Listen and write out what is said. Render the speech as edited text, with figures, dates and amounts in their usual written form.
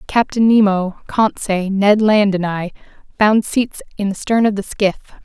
Captain Nemo, Conseil, Ned Land, and I found seats in the stern of the skiff.